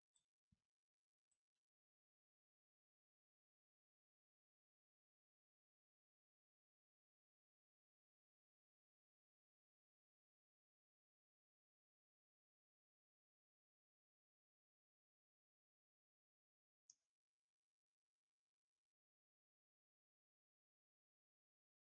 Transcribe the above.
(no speech)